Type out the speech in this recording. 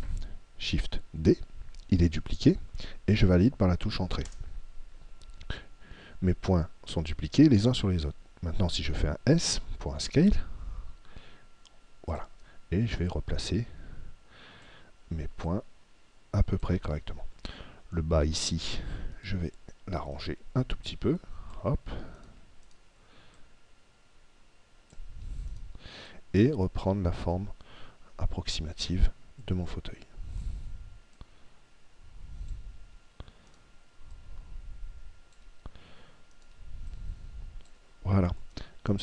Shift D, il est dupliqué, et je valide par la touche Entrée. Mes points sont dupliqués les uns sur les autres. Maintenant, si je fais un S pour un scale, voilà, et je vais replacer mes points à peu près correctement. Le bas ici, je vais l'arranger un tout petit peu, hop, et reprendre la forme approximative de mon fauteuil. Voilà.